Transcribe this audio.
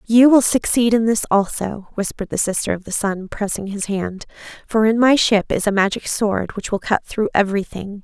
"You will succeed in this also," whispered the sister of the sun, pressing his hand, "for in my ship is a magic sword which will cut through everything.